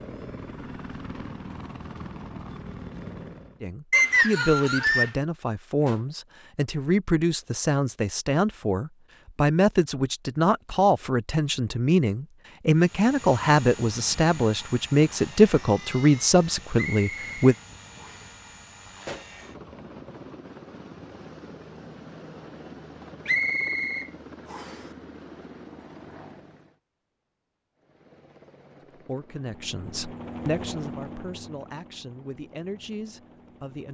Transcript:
The ability to identify forms and to reproduce the sounds they stand for by methods which did not call for attention to meaning, a mechanical habit was established which makes it difficult to read subsequently with or connections of our personal action with the energies of the